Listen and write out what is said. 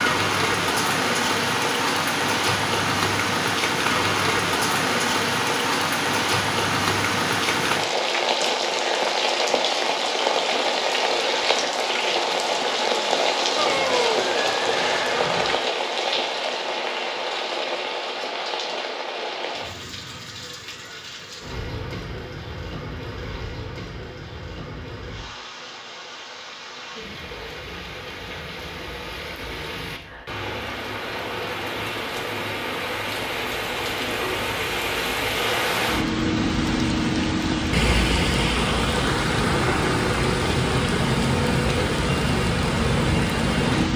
(no speech)